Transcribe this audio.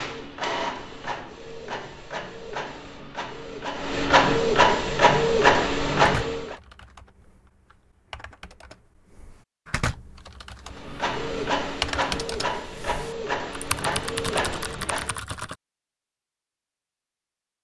(no speech)